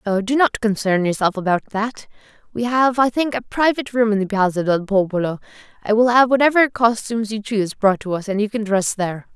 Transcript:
Oh, do not concern yourself about that. We have, I think, a private room in the Piazza del Popolo. I will have whatever costumes you choose brought to us, and you can dress there.